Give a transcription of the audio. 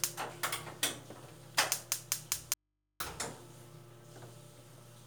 (no speech)